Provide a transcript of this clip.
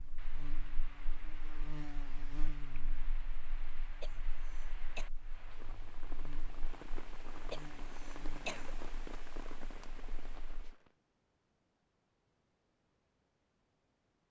(no speech)